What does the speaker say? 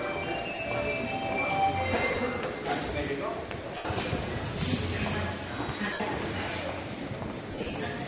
(no speech)